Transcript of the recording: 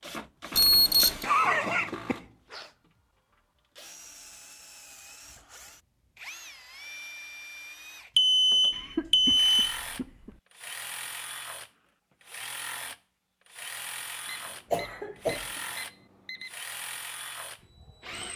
(no speech)